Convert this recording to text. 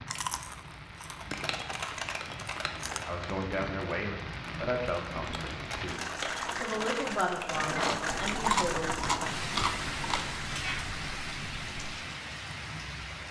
I was going down there waiting, but I felt comfortable too. So the little butterfly and the bird.